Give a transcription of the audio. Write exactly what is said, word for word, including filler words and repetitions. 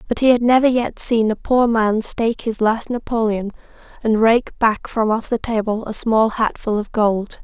but he had never yet seen a poor man stake his last Napoleon and rake back from off the table a small hatful of gold.